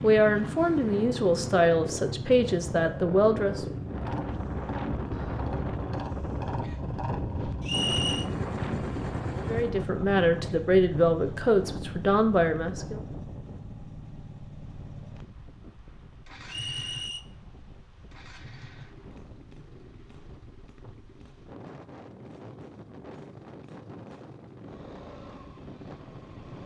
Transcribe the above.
We are informed in the usual style of such pages that the well-dressed... A very different matter to the braided velvet coats which were donned by our masculine...